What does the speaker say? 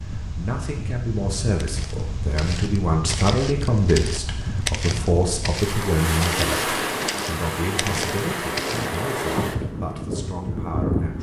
Nothing can be more serviceable than to be once thoroughly convinced of the force of the prevailing intellect, and of the impossibility, but the strong power of natural